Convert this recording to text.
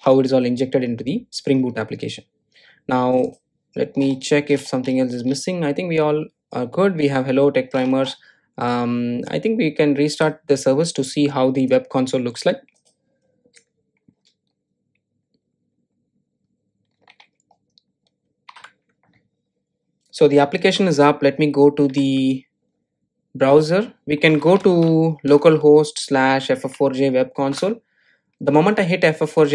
how it is all injected into the Spring Boot application. Now let me check if something else is missing. I think we all are good. We have hello tech primers. I think we can restart the service to see how the web console looks like. So the application is up. Let me go to the browser. We can go to localhost/ff4j web console. The moment I hit ff4j